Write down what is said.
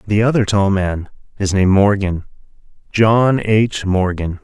The other tall man is named Morgan, John H. Morgan.